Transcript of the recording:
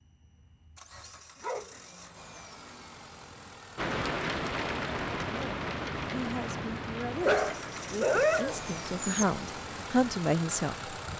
He has been provided with the instinct of a hound, hunting by himself.